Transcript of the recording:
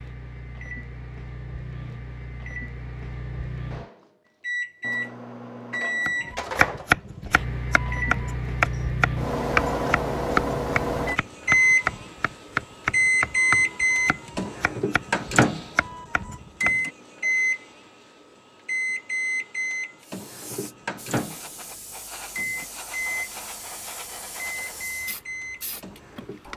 (no speech)